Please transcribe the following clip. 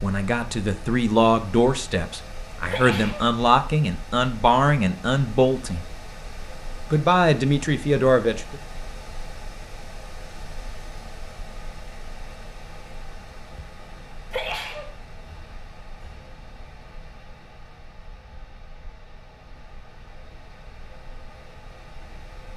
When I got to the 3 log door steps, I heard them unlocking and unbarring and unbolting. Goodbye, Dmitri Fyodorovich.